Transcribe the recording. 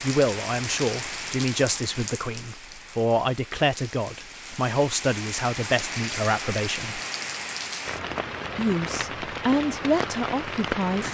You will, I am sure, do me justice with the Queen, for I declare to God, my whole study is how to best meet her approbation. Use, and let her occupy